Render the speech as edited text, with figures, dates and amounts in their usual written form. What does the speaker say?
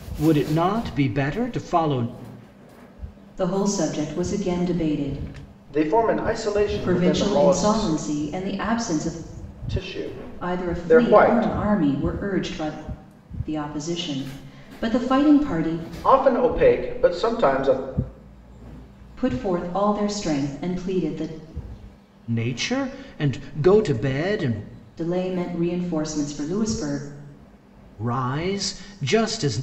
Would it not be better to follow? The whole subject was again debated. They form an isolation provincial insolvency and the absence of tissue. Either a fleet or an army were urged by the opposition, but the fighting party, often opaque but sometimes put forth all their strength and pleaded that nature and go to bed and delay meant reinforcements for Louisbourg. Rise just as